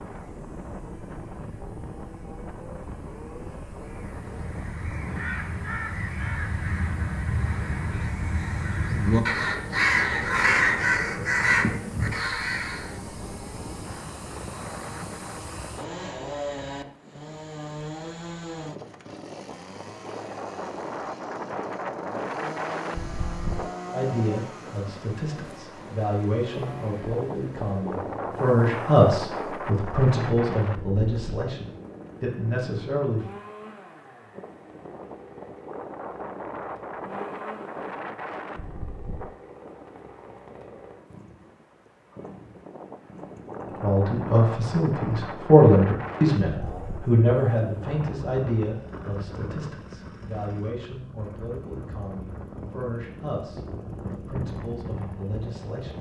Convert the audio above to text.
Idea of statistics, evaluation of global economy, furnish us with principles of legislation. It necessarily quality of facilities for labor. These men who never had the faintest idea of statistics, evaluation, or political economy furnish us with principles of legislation.